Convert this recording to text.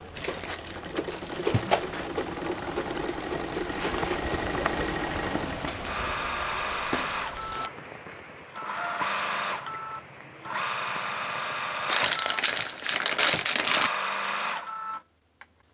(no speech)